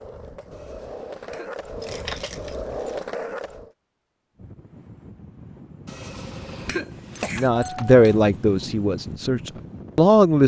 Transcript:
Not very like those he was in search of. Long list